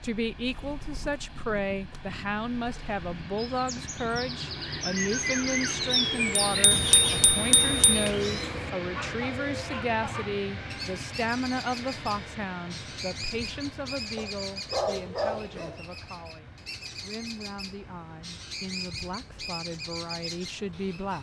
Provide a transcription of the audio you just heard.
To be equal to such prey, the hound must have a bulldog's courage, a Newfoundland's strength in water, a pointer's nose, a retriever's sagacity, the stamina of the foxhound, the patience of a beagle, the intelligence of a collie. Rim round the eye in the black-spotted variety should be black.